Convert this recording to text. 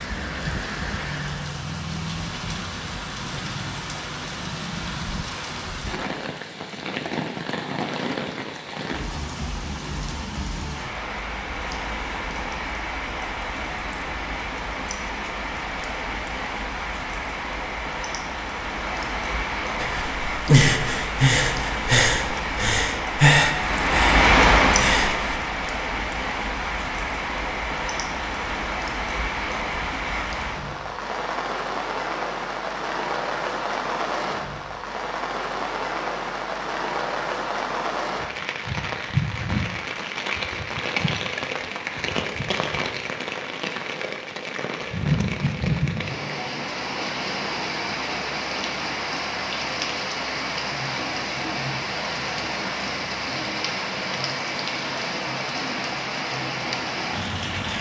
(no speech)